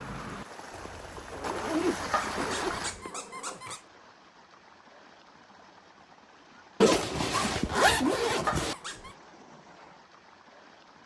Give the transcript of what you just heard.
(no speech)